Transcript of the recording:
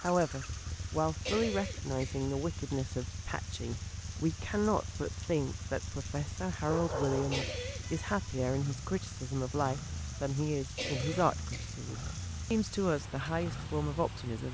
However, while fully recognising the wickedness of patching, we cannot but think that Professor Harold Williams is happier in his criticism of life than he is in his art criticism. It seems to us the highest form of optimism